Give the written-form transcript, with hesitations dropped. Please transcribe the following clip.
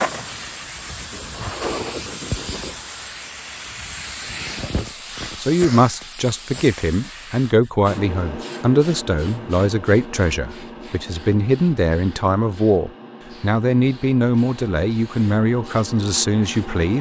So you must just forgive him and go quietly home. Under the stone lies a great treasure, which has been hidden there in time of war. Now there need be no more delay. You can marry your cousins as soon as you please.